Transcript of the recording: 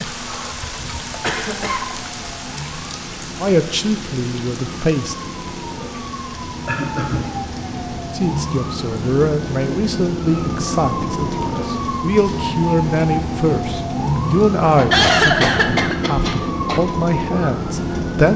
Fire chiefly with the paste. Since the observer may reasonably excite his interest, we'll cure Nanny first. You and I, second, have to hold my hands, then